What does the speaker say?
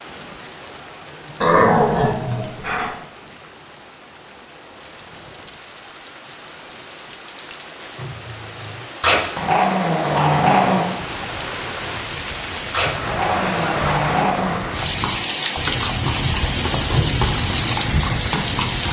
(no speech)